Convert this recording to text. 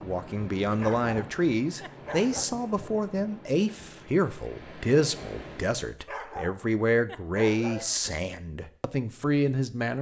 Walking beyond the line of trees, they saw before them a fearful, dismal desert, everywhere gray sand. Nothing free in his manner.